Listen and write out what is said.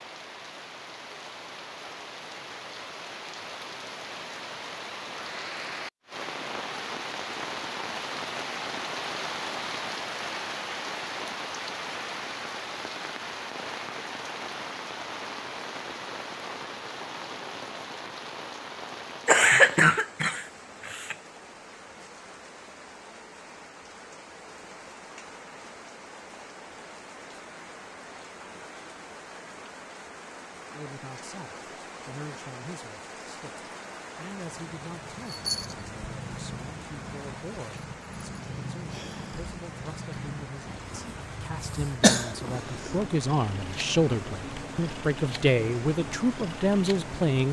Over back south, the herd found his way stick, and as he did not tell him, a small two-fold boar was concerned. Percival thrusted him with his axe, cast him down so that he broke his arm and his shoulder blade. At break of day, with a troop of damsels playing